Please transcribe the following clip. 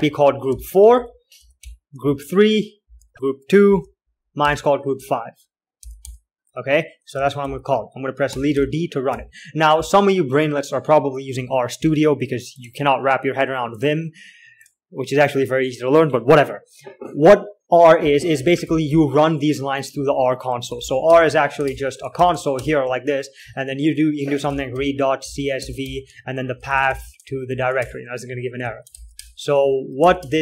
be called group 4, group 3, group 2, mine's called group 5. Okay, so that's what I'm going to call it. I'm going to press leader D to run it. Now, some of you brainlets are probably using RStudio because you cannot wrap your head around Vim, which is actually very easy to learn, but whatever. What R is basically you run these lines through the R console. So R is actually just a console here like this, and then you can do something like read.csv and then the path to the directory. Now, it's going to give an error. So what this